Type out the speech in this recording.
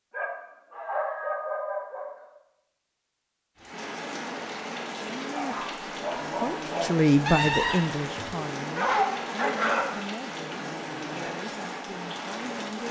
Actually, by the English Parliament.